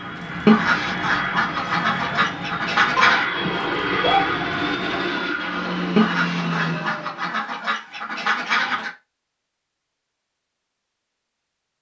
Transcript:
(no speech)